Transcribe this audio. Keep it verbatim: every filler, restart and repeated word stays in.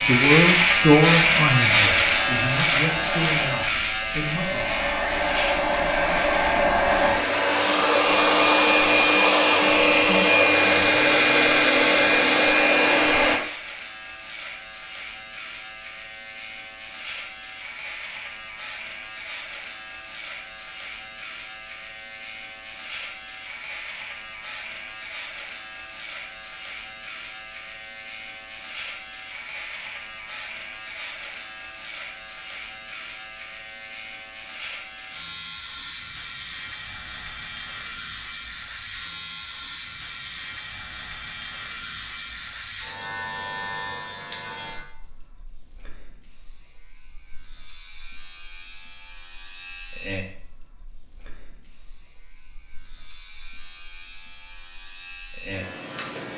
The world's door of ironwork is not yet filling up. It must. Eh. Eh.